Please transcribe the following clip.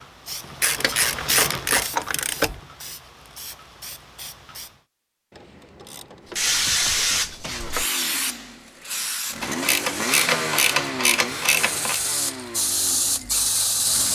(no speech)